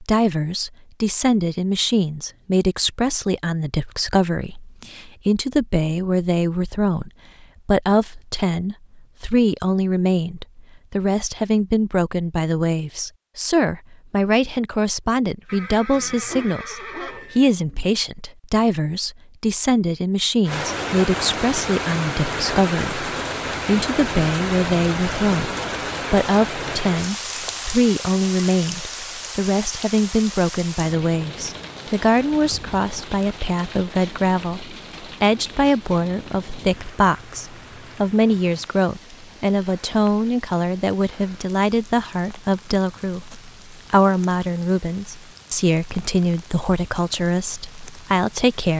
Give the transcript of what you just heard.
Divers descended in machines made expressly on the Discovery into the bay where they were thrown, but of 10, 3 only remained, the rest having been broken by the waves. "Sir, my right-hand correspondent redoubles his signals. He is impatient." Divers descended in machines made expressly on the Discovery into the bay where they were thrown, but of 10, 3 only remained, the rest having been broken by the waves. The garden was crossed by a path of red gravel, edged by a border of thick box, of many years' growth, and of a tone and color that would have delighted the heart of Delacroix. Our modern Rubens, Sire, continued the horticulturist. "I'll take care